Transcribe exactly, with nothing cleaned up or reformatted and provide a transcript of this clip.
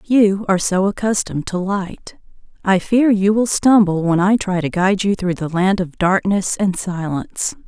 You are so accustomed to light. I fear you will stumble when I try to guide you through the land of darkness and silence.